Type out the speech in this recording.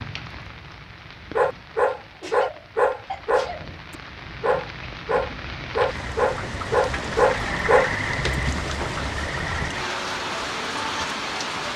(no speech)